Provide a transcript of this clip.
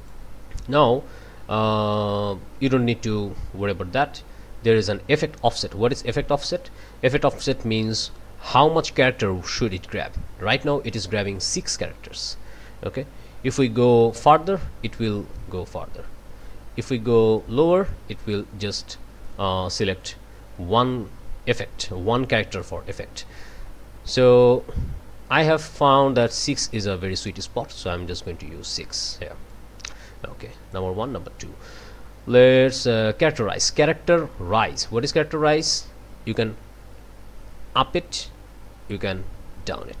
Now you don't need to worry about that. There is an effect offset. What is effect offset? Effect offset means how much character should it grab. Right now it is grabbing 6 characters. Okay, if we go farther, it will go farther. If we go lower, it will just select one effect, one character for effect. So I have found that 6 is a very sweet spot, so I'm just going to use 6 here. Okay, number 1, number 2. Let's characterize. Characterize. What is characterize? You can up it, you can down it.